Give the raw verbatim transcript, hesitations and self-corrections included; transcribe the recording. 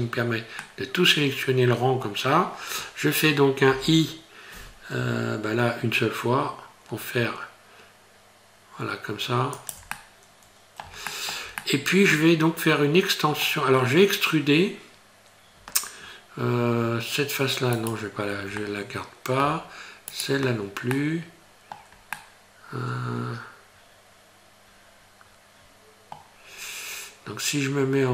me permet de tout sélectionner le rang comme ça. Je fais donc un I, euh, ben là une seule fois, pour faire, voilà comme ça. Et puis je vais donc faire une extension. Alors je vais extruder euh, cette face-là, non je vais pas la, je la garde pas, celle-là non plus. Euh, donc si je me mets en